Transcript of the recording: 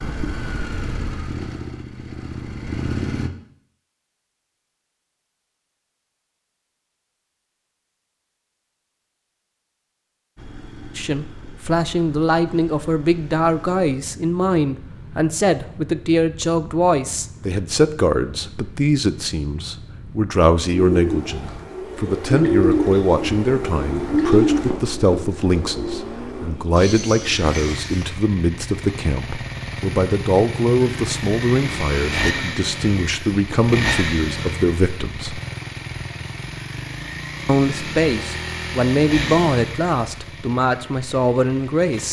Flashing the lightning of her big dark eyes in mine, and said with a tear-choked voice, "They had set guards, but these, it seems, were drowsy or negligent, for the 10 Iroquois watching their time approached with the stealth of lynxes, and glided like shadows into the midst of the camp, where by the dull glow of the smoldering fires they could distinguish the recumbent figures of their victims." Only space, one may be born at last to match my sovereign grace.